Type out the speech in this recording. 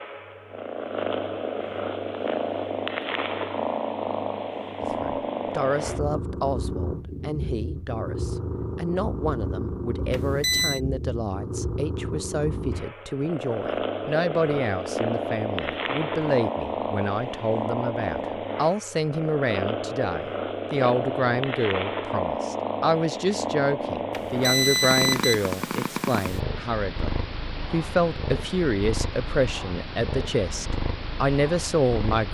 Doris loved Oswald, and he Doris, and not one of them would ever attain the delights each was so fitted to enjoy. Nobody else in the family would believe me when I told them about her. I'll send him around today, the older Graham girl promised. I was just joking, the younger Graham girl explained hurriedly, who felt a furious oppression at the chest. I never saw my